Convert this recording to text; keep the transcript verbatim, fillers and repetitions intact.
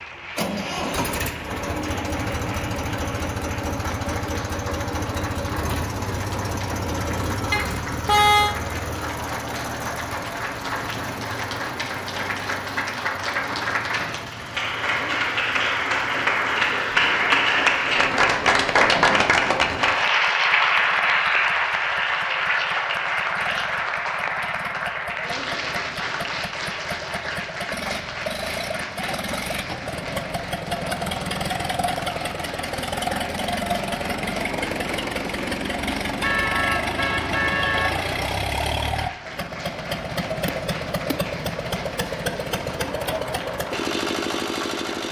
(no speech)